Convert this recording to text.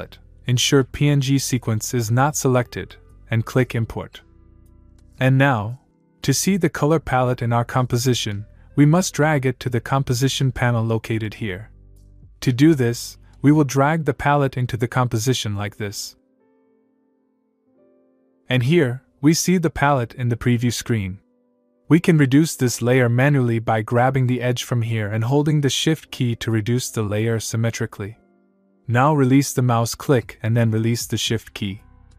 Ensure PNG sequence is not selected, and click Import. And now, to see the color palette in our composition, we must drag it to the composition panel located here. To do this, we will drag the palette into the composition like this. And here, we see the palette in the preview screen. We can reduce this layer manually by grabbing the edge from here and holding the Shift key to reduce the layer symmetrically. Now release the mouse click and then release the Shift key.